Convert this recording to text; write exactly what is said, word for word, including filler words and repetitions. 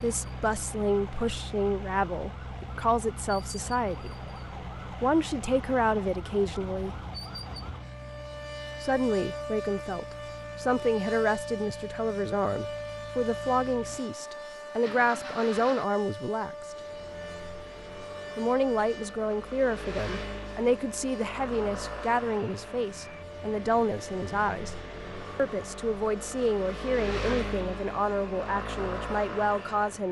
this bustling, pushing rabble that calls itself society. One should take her out of it occasionally. Suddenly, Rackham felt something had arrested Mister Tulliver's arm, for the flogging ceased, and the grasp on his own arm was relaxed. The morning light was growing clearer for them, and they could see the heaviness gathering in his face and the dullness in his eyes. Purpose to avoid seeing or hearing anything of an honorable action which might well cause him